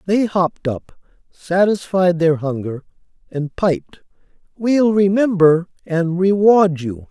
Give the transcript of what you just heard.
They hopped up, satisfied their hunger, and piped, "We'll remember and reward you."